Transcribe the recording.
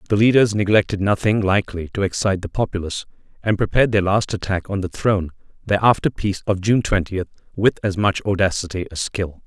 The leaders neglected nothing likely to excite the populace and prepared their last attack on the throne, their after-peace of June 20th, with as much audacity as skill.